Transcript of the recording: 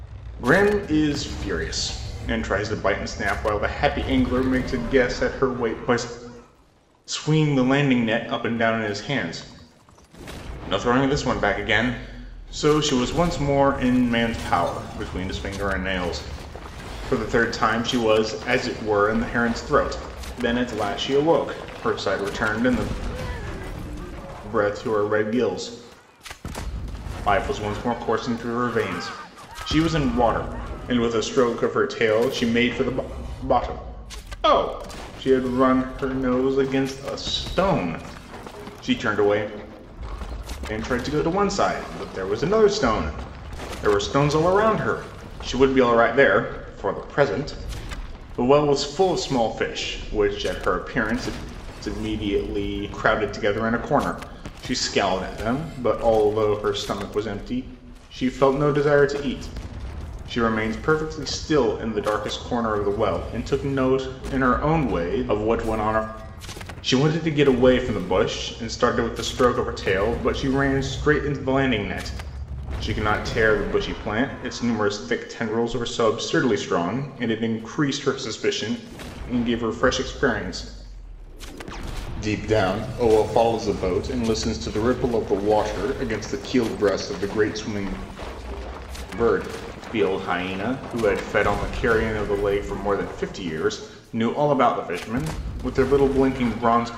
Grim is furious and tries to bite and snap while the happy angler makes a guess at her weight by swinging the landing net up and down in his hands. No throwing this one back again, so she was once more in man's power between his finger and nails. For the third time she was, as it were, in the heron's throat. Then at last she awoke, her sight returned and the breath to her red gills. Life was once more coursing through her veins. She was in water, and with a stroke of her tail she made for the bottom. Oh! She had run her nose against a stone. She turned away and tried to go to one side, but there was another stone. There were stones all around her. She would be alright there, for the present. The well was full of small fish, which at her appearance immediately crowded together in a corner. She scowled at them, but although her stomach was empty, she felt no desire to eat. She remained perfectly still in the darkest corner of the well, and took note in her own way of what went on. She wanted to get away from the bush, and started with the stroke of her tail, but she ran straight into the landing net. She could not tear the bushy plant, its numerous thick tendrils were so absurdly strong, and it increased her suspicion, and gave her fresh experience. Deep down, Oa follows the boat and listens to the ripple of the water against the keeled breast of the great swimming bird. The old hyena, who had fed on the carrion of the lake for more than 50 years, knew all about the fishermen, with their little blinking bronze